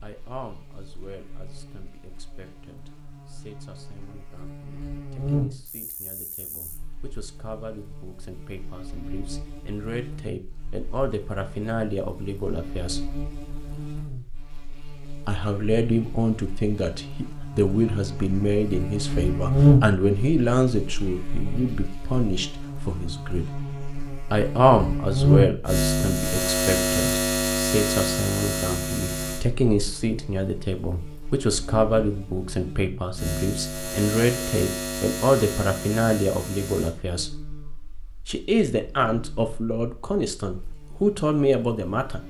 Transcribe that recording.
I am, as well as can be expected, said Sir Simon Brantley, taking his seat near the table, which was covered with books and papers and briefs and red tape and all the paraphernalia of legal affairs. I have led him on to think that the will has been made in his favor, and when he learns the truth, he will be punished for his greed. I am, as well as can be expected, said Sir Simon Brantley, taking his seat near the table, which was covered with books and papers and briefs and red tape and all the paraphernalia of legal affairs. She is the aunt of Lord Coniston, who told me about the matter.